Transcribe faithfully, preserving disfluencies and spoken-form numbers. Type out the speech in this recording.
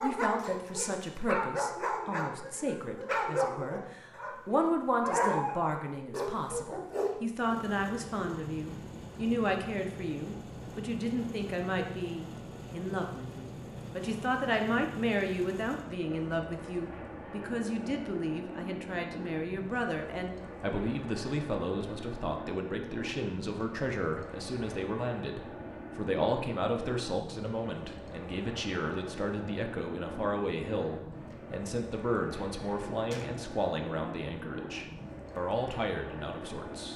We felt that for such a purpose, almost sacred, as it were, one would want as little bargaining as possible. You thought that I was fond of you. You knew I cared for you, but you didn't think I might be in love with you. But you thought that I might marry you without being in love with you, because you did believe I had tried to marry your brother, and... I believe the silly fellows must have thought they would break their shins over treasure as soon as they were landed, for they all came out of their sulks in a moment, and gave a cheer that started the echo in a faraway hill, and sent the birds once more flying and squalling round the anchorage. Are all tired and out of sorts.